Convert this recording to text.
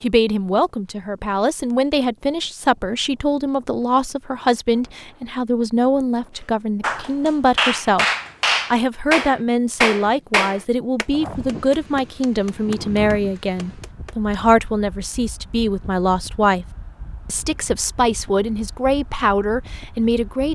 He bade him welcome to her palace, and when they had finished supper, she told him of the loss of her husband, and how there was no one left to govern the kingdom but herself. I have heard that men say likewise that it will be for the good of my kingdom for me to marry again, though my heart will never cease to be with my lost wife. Sticks of spicewood and his grey powder, and made a great